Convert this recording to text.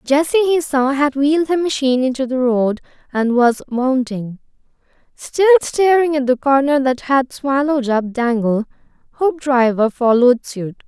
Jesse, he saw, had wheeled the machine into the road and was mounting. Still staring at the corner that had swallowed up Dangle, Hoopdriver followed suit.